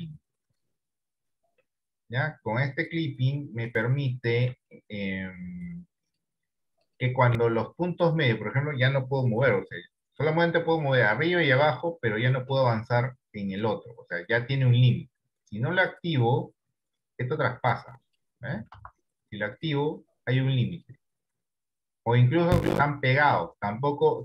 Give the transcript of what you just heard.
¿Ya? Con este clipping me permite que cuando los puntos medios, por ejemplo, ya no puedo mover, o sea, solamente puedo mover arriba y abajo, pero ya no puedo avanzar en el otro, o sea, ya tiene un límite. Si no lo activo, esto traspasa. Si lo activo, hay un límite. O incluso están pegados, tampoco